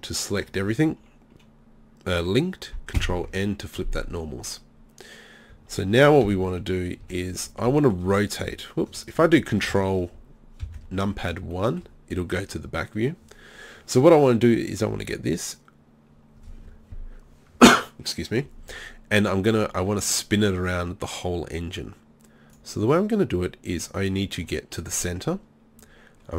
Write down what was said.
to select everything linked, Control N to flip that normals. So now what we want to do is I want to rotate. Whoops, if I do Control Numpad 1, it'll go to the back view. So what I want to do is I want to get this, excuse me, and I want to spin it around the whole engine. So the way I'm going to do it is I need to get to the center.